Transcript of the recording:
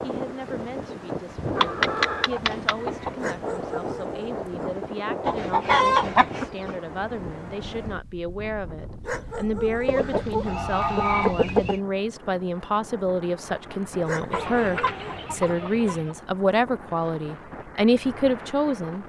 He had never meant to be disagreeable. He had meant always to conduct himself so ably that if he acted in opposition to the standard of other men, they should not be aware of it. And the barrier between himself and Romola had been raised by the impossibility of such concealment with her, considered reasons, of whatever quality. And if he could have chosen,